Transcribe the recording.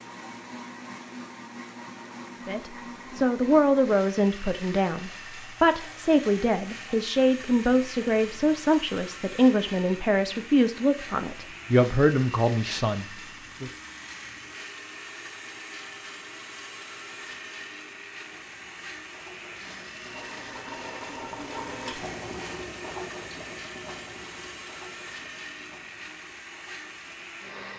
So the world arose and put him down. But, safely dead, his shade can boast a grave so sumptuous that Englishmen in Paris refuse to look upon it. You have heard him call me son.